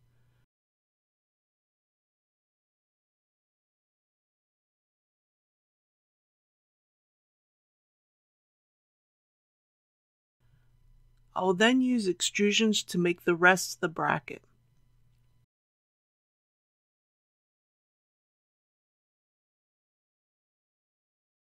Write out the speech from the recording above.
I will then use extrusions to make the rest of the bracket.